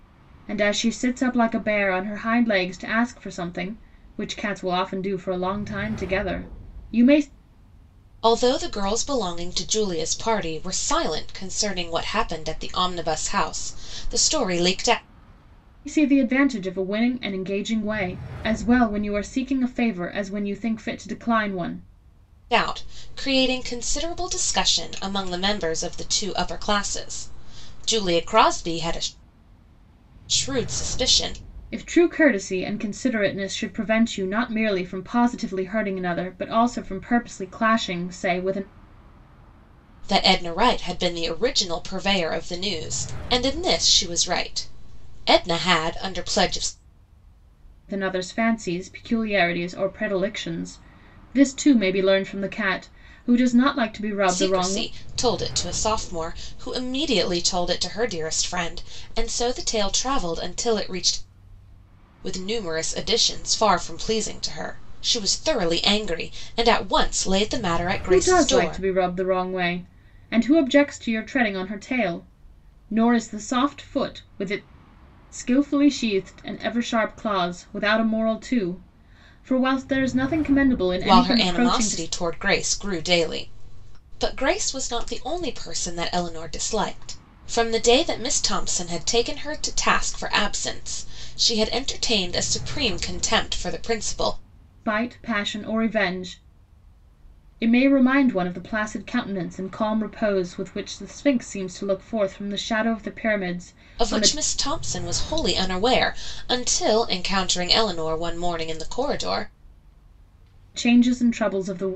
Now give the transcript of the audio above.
And as she sits up like a bear on her hind legs to ask for something, which cats will often do for a long time together, you may..." Although the girls belonging to Julia's party were silent concerning what happened at the Omnibus House, the story leaked out. "See the advantage of a winning and engaging way, as well when you are seeking a favor as when you think fit to decline one," creating considerable discussion among the members of the two upper classes. Julia Crosby had a shrewd suspicion. If true courtesy and considerateness should prevent you not merely from positively hurting another, but also from purposely clashing, say, with an... That Edna Wright had been the original purveyor of the news, and in this she was right. Edna had, under pledge of another's fancies, peculiarities, or predilections. This too may be learned from the cat, who does not like to be rubbed the wrong way. Told it to a sophomore, who immediately told it to her dearest friend, and so the tale travelled until it reached, with numerous additions far from pleasing to her. She was thoroughly angry, and at once laid the matter at Grace's door. Who does like to be rubbed the wrong way? And who objects to your treading on her tail? Nor is the soft foot, with its skilfully sheathed and ever-sharp claws, without a moral too. For whilst there is nothing commendable in anything approaching... While her animosity toward Grace grew daily. But Grace was not the only person that Elinor disliked. From the day that Miss Thompson had taken her to task for absence, she had entertained a supreme contempt for the principal. Spite, passion, or revenge. It may remind one of the placid countenance and calm repose with which the Sphinx seems to look forth from the shadow of the pyramids, of which Miss Thompson was wholly unaware, until, encountering Elinor one morning in the corridor, changes and troubles of the